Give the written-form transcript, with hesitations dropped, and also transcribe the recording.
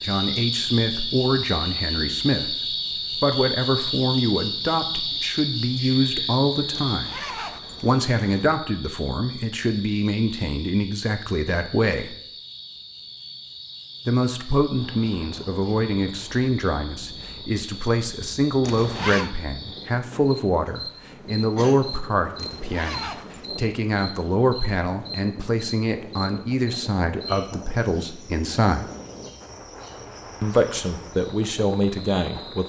John H. Smith, or John Henry Smith. But whatever form you adopt should be used all the time. Once having adopted the form, it should be maintained in exactly that way. The most potent means of avoiding extreme dryness is to place a single loaf bread pan, half full of water, in the lower part of the piano, taking out the lower panel and placing it on either side of the pedals inside. Conviction that we shall meet again with